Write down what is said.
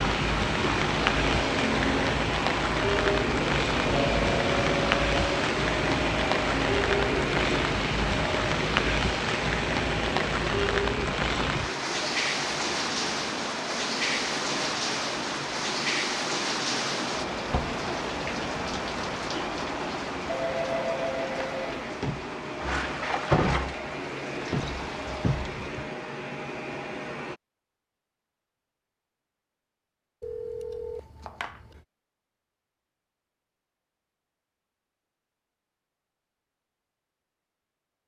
(no speech)